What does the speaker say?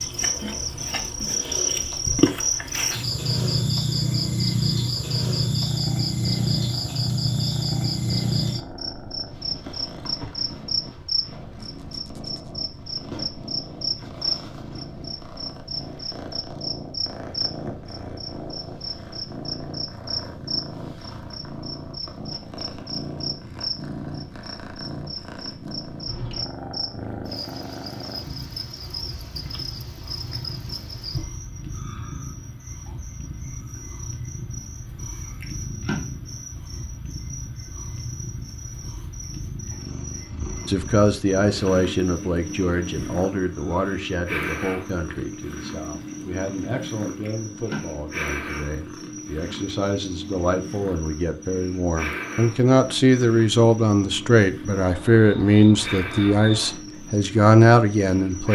Have caused the isolation of Lake George and altered the watershed of the whole country to the south. We had an excellent game of football again today. The exercise is delightful and we get very warm. I cannot see the result on the straight, but I fear it means that the ice has gone out again in place.